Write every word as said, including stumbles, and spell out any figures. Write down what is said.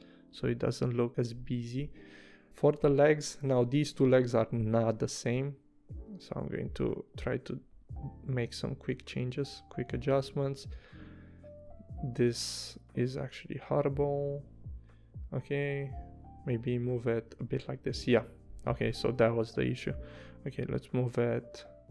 so it doesn't look as busy. For the legs, now these two legs are not the same, so I'm going to try to make some quick changes, quick adjustments. This is actually horrible. Okay, maybe move it a bit like this. Yeah, okay, so that was the issue. Okay, let's move it